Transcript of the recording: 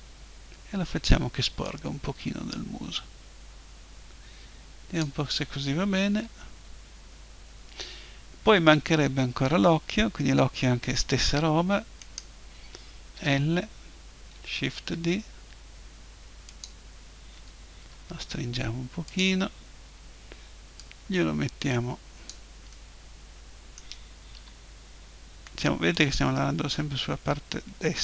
e la facciamo che sporga un pochino del muso. Vediamo un po' se così va bene. Poi mancherebbe ancora l'occhio, quindi l'occhio è anche stessa roba. L, Shift D, lo stringiamo un pochino, glielo mettiamo, vedete che stiamo lavorando sempre sulla parte destra.